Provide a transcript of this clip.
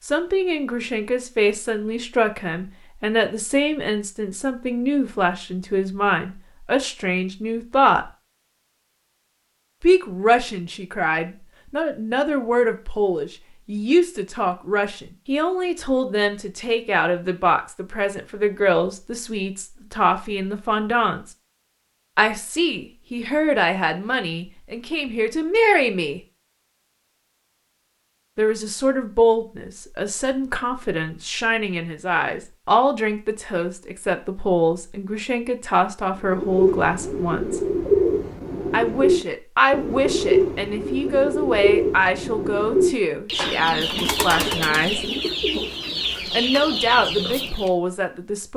Something in Grushenka's face suddenly struck him, and at the same instant something new flashed into his mind, a strange new thought. "Speak Russian," she cried. "Not another word of Polish. You used to talk Russian." He only told them to take out of the box the present for the girls, the sweets, the toffee, and the fondants. "I see, he heard I had money, and came here to marry me!" There was a sort of boldness, a sudden confidence shining in his eyes. All drank the toast except the Poles, and Grushenka tossed off her whole glass at once. I wish it, and if he goes away, I shall go too," she added with flashing eyes. And no doubt the big Pole was at the disposal